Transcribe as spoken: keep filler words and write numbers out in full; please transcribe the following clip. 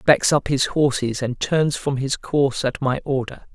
backs up his horses and turns from his course at my order.